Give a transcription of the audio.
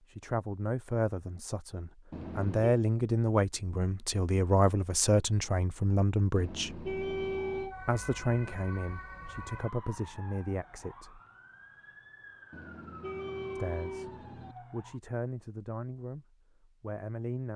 She travelled no further than Sutton, and there lingered in the waiting room till the arrival of a certain train from London Bridge. As the train came in, she took up a position near the exit. Stairs. Would she turn into the dining room, where Emmeline now